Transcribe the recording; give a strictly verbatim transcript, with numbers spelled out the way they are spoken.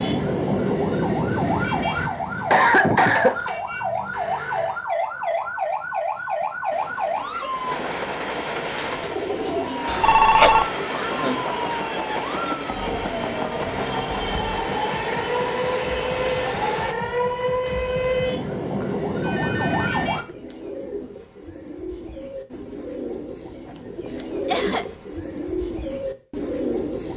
(no speech)